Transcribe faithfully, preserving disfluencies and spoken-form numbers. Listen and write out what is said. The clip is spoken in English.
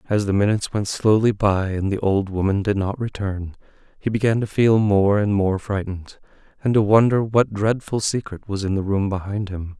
As the minutes went slowly by and the old woman did not return, he began to feel more and more frightened, and to wonder what dreadful secret was in the room behind him.